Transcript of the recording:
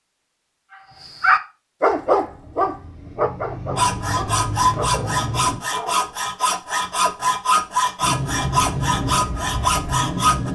(no speech)